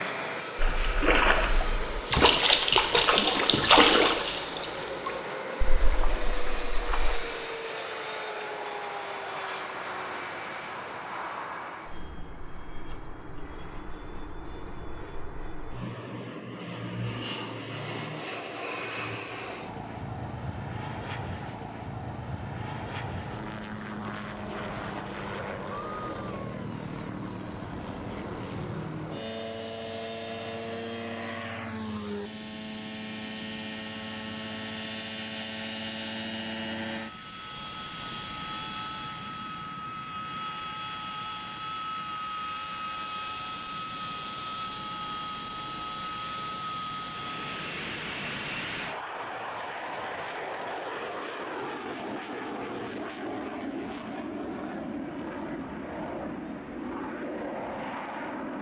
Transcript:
(no speech)